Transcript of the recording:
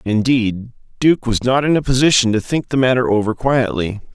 Indeed, Duke was not in a position to think the matter over quietly.